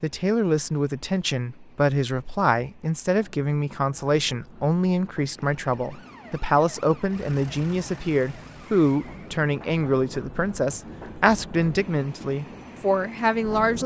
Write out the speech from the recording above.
The tailor listened with attention, but his reply, instead of giving me consolation, only increased my trouble. The palace opened, and the genius appeared, who, turning angrily to the princess, asked indignantly, "For having largely